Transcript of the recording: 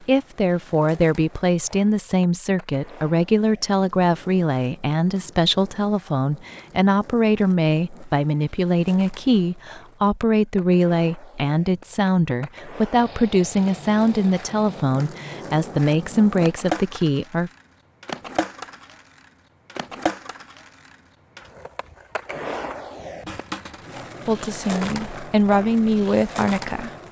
If therefore there be placed in the same circuit a regular telegraph relay and a special telephone, an operator may, by manipulating a key, operate the relay and its sounder without producing a sound in the telephone, as the makes and breaks of the key are to sing and rubbing me with arnica.